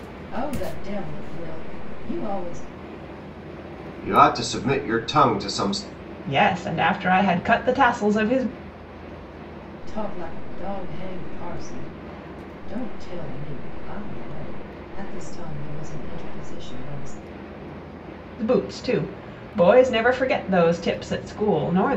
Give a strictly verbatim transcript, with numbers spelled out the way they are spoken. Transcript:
Oh, the devil, Phil. You always... You ought to submit your tongue to some... Yes, and after I had cut the tassels of his... Talk like a dog-hanged parson. Don't tell me. I don't know. At this time there was an interposition of us. The boots, too. Boys never forget those tips at school, nor